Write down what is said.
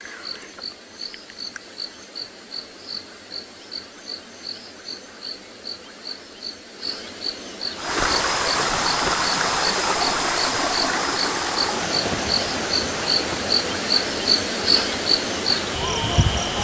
(no speech)